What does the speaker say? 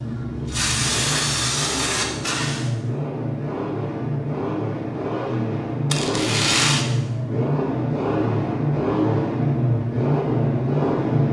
(no speech)